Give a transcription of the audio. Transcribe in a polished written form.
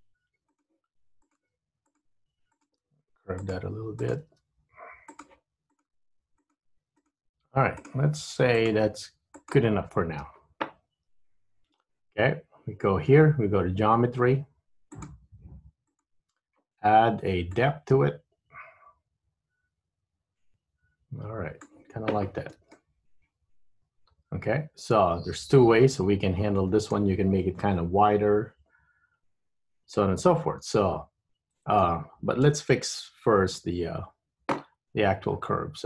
Curve that a little bit. All right, let's say that's good enough for now. Okay, we go here, we go to geometry, add a depth to it. All right, kind of like that. Okay, so there's two ways, so we can handle this one. You can make it kind of wider, so on and so forth. So, but let's fix first the actual curve.